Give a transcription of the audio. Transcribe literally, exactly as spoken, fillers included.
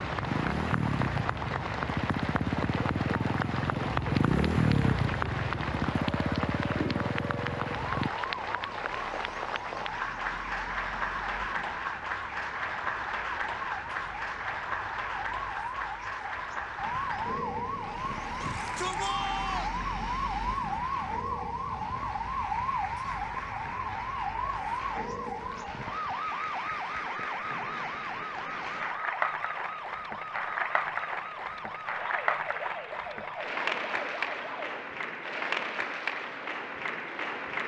(no speech)